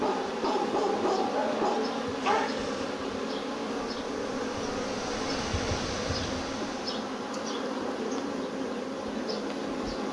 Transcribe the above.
(no speech)